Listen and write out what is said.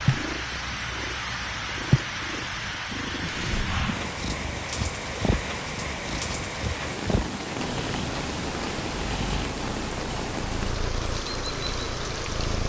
(no speech)